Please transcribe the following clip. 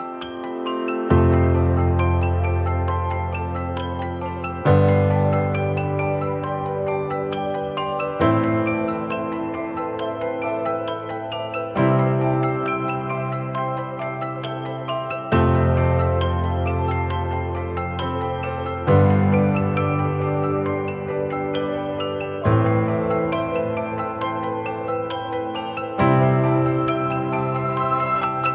(no speech)